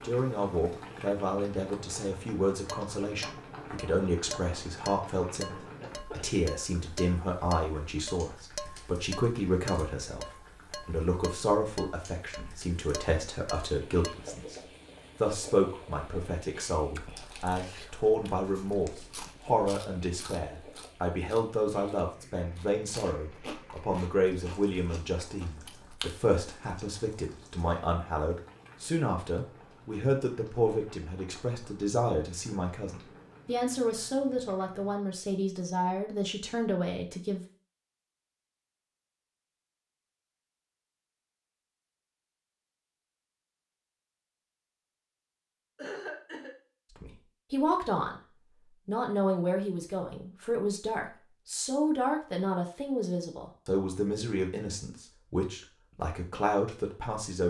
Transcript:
During our walk, Clerval endeavoured to say a few words of consolation. He could only express his heartfelt sympathy. A tear seemed to dim her eye when she saw us, but she quickly recovered herself, and a look of sorrowful affection seemed to attest her utter guiltlessness. Thus spoke my prophetic soul, as, torn by remorse, horror, and despair, I beheld those I loved spend vain sorrow upon the graves of William and Justine, the first hapless victims to my unhallowed. Soon after, we heard that the poor victim had expressed a desire to see my cousin. The answer was so little like the one Mercedes desired that she turned away to give me. He walked on, not knowing where he was going, for it was dark, so dark that not a thing was visible. So was the misery of innocence, which, like a cloud that passes over